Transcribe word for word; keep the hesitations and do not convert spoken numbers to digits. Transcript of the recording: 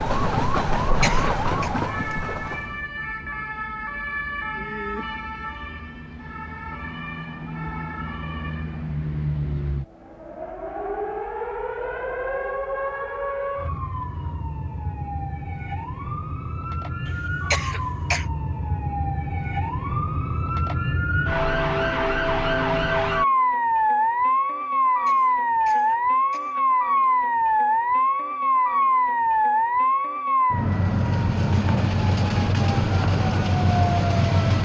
(no speech)